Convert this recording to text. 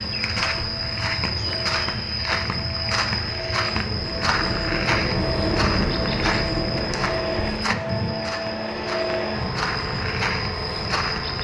(no speech)